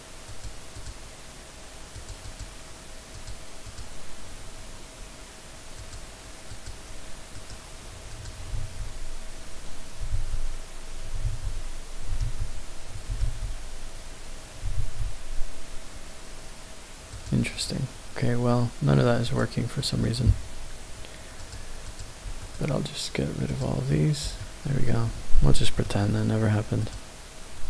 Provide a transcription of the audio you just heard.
Interesting. Okay, well, none of that is working for some reason. But I'll just get rid of all of these. There we go. We'll just pretend that never happened.